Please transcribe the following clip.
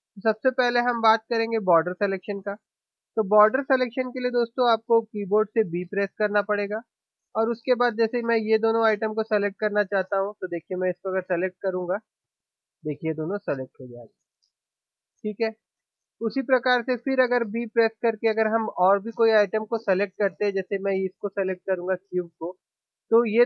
सबसे पहले हम बात करेंगे बॉर्डर सिलेक्शन का। तो बॉर्डर सिलेक्शन के लिए दोस्तों आपको कीबोर्ड से B प्रेस करना पड़ेगा और उसके बाद जैसे मैं ये दोनों आइटम को सेलेक्ट करना चाहता हूँ तो देखिए मैं इसको अगर सेलेक्ट करूँगा, देखिए दोनों सेलेक्ट हो जाएगा, ठीक है। उसी प्रकार से फिर अगर B प्रेस करके अगर हम और भी कोई आइटम को सेलेक्ट करते हैं, जैसे मैं इसको सेलेक्ट करूँगा क्यूब को, तो ये